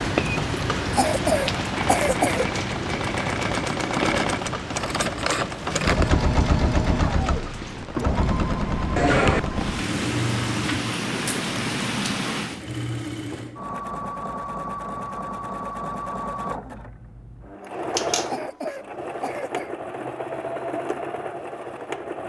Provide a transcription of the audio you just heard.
(no speech)